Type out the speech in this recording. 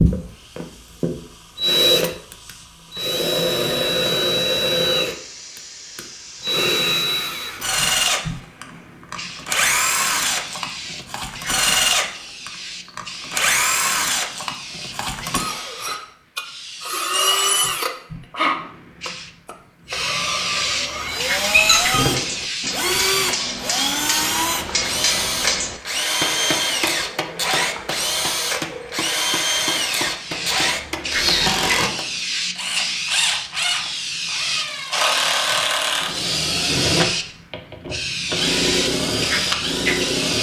(no speech)